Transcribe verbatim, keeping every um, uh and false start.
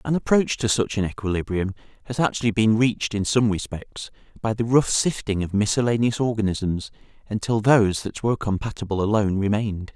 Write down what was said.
An approach to such an equilibrium has actually been reached in some respects by the rough sifting of miscellaneous organisms until those that were compatible alone remained.